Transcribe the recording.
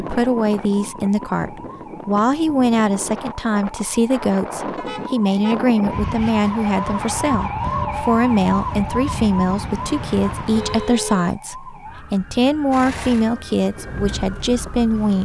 put away these in the cart. While he went out a second time to see the goats, he made an agreement with the man who had them for sale, for a male and 3 females with 2 kids each at their sides, and 10 more female kids which had just been weaned.